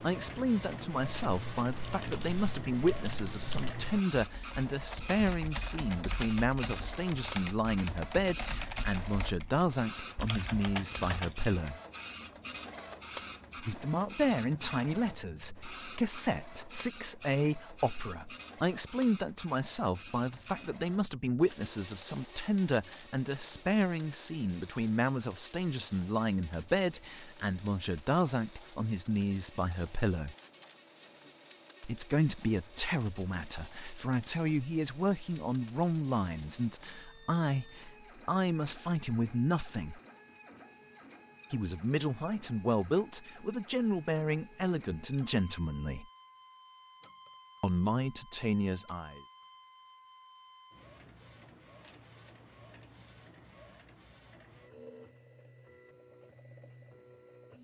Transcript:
I explained that to myself by the fact that they must have been witnesses of some tender and despairing scene between Mademoiselle Stangerson lying in her bed and Monsieur Darzac on his knees by her pillow. Read the mark there in tiny letters. Cassette 6A Opera. I explained that to myself by the fact that they must have been witnesses of some tender and despairing scene between Mademoiselle Stangerson lying in her bed and Monsieur Darzac on his knees by her pillow. It's going to be a terrible matter, for I tell you he is working on wrong lines, and I must fight him with nothing. He was of middle height and well built, with a general bearing elegant and gentlemanly. On my Titania's eyes.